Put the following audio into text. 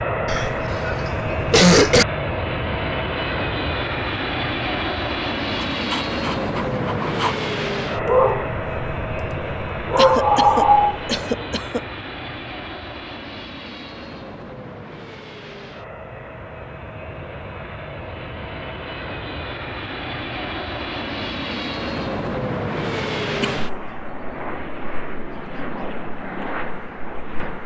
(no speech)